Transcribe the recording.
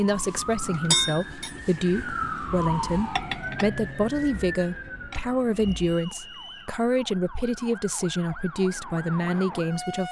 In thus expressing himself, the Duke, Wellington, meant that bodily vigour, power of endurance, courage and rapidity of decision are produced by the manly games which are